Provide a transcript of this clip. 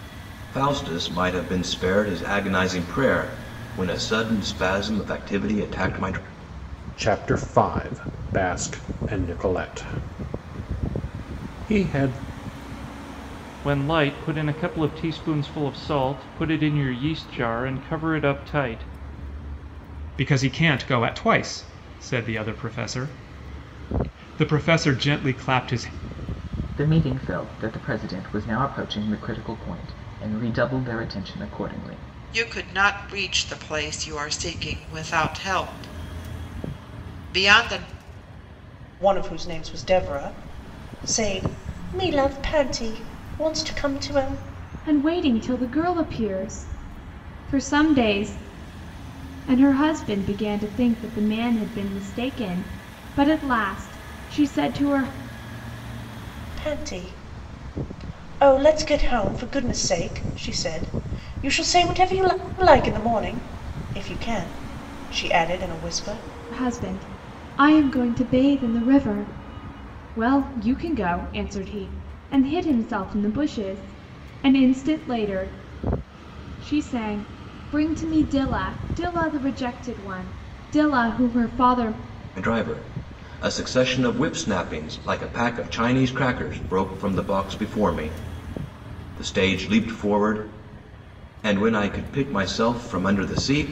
Faustus might have been spared his agonizing prayer when a sudden spasm of activity attacked my... Chapter 5. Basque and Nicolette. He had... When light, put in a couple of teaspoonsful of salt, put it in your yeast jar, and cover it up tight. Because he can't go at twice, said the other professor. The professor gently clapped his hand. The meeting felt that the president was now approaching the critical point, and redoubled their attention accordingly. You could not reach the place you are seeking without help. Beyond the... One of whose names was Deborah, saying, "Me love Panty wants to come to him," and waiting till the girl appears. For some days, and her husband began to think that the man had been mistaken, but at last she said to her, "Panty, oh, let's get home, for goodness sake," she said. "You shall say whatever you like in the morning, if you can," she added in a whisper. "Husband, I am going to bathe in the river." "Well, you can go," answered he, and hid himself in the bushes. An instant later, she sang, "Bring to me Dilla, Dilla the rejected one, Dilla whom her father..." My driver. A succession of whip-snappings, like a pack of Chinese crackers, broke from the box before me. The stage leaped forward, and when I could pick myself from under the seat,